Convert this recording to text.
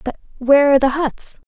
But where are the huts?